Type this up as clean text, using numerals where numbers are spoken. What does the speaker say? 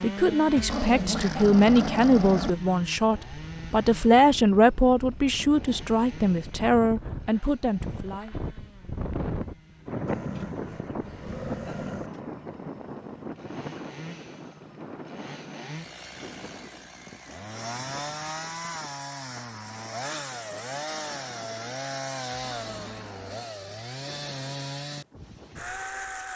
We could not expect to kill many cannibals with one shot, but the flash and report would be sure to strike them with terror and put them to flight.